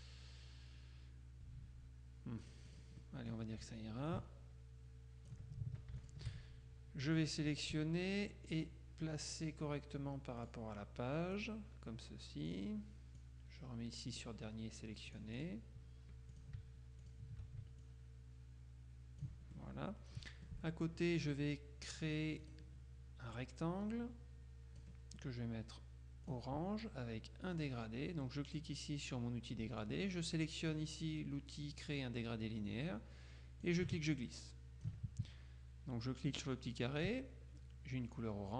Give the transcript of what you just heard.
Allez, on va dire que ça ira. Je vais sélectionner et placer correctement par rapport à la page, comme ceci. Je remets ici sur dernier sélectionné. Voilà. À côté, je vais créer un rectangle que je vais mettre orange avec un dégradé. Donc je clique ici sur mon outil dégradé, je sélectionne ici l'outil créer un dégradé linéaire et je clique, je glisse. Donc je clique sur le petit carré, j'ai une couleur orange.